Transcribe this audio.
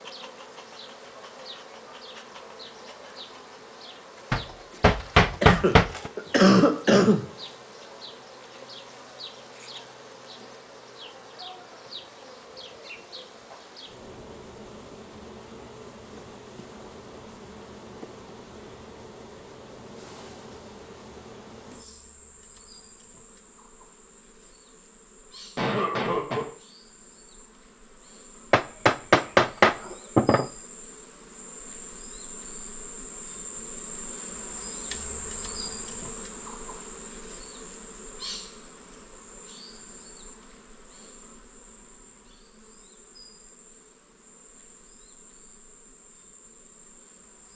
(no speech)